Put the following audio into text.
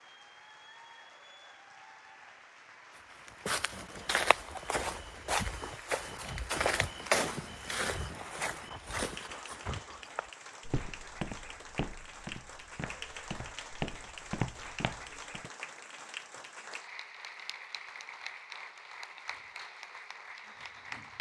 (no speech)